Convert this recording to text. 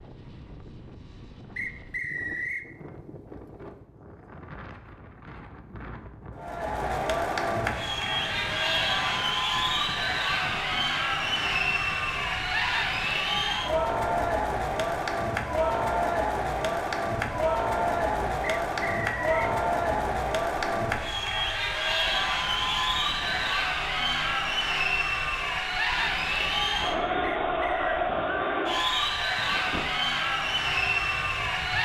(no speech)